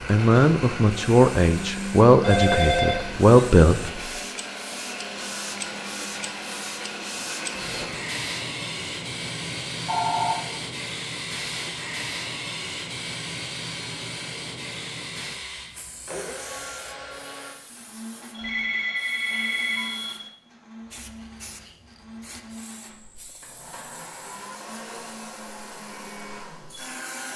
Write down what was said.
A man of mature age, well educated, well built,